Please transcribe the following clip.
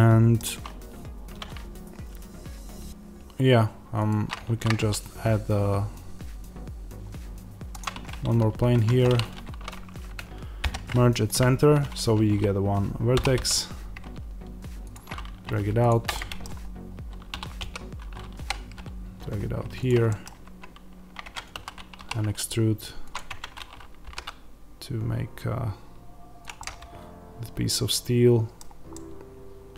And yeah, we can just add one more plane here, merge at center, so we get one vertex, drag it out here, and extrude to make the piece of steel.